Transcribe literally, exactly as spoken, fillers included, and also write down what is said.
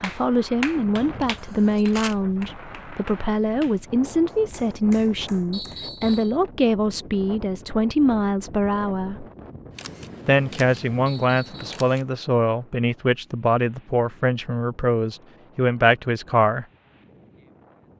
I followed him and went back to the main lounge. The propeller was instantly set in motion, and the log gave our speed as twenty miles per hour. Then, casting one glance at the swelling of the soil, beneath which the body of the poor Frenchman reposed, he went back to his car.